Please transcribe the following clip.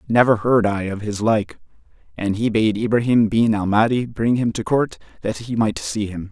never heard I of his like. And he bade Ibrahim bin al-Mahdi bring him to court, that he might see him.